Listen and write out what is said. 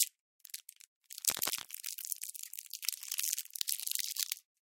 (no speech)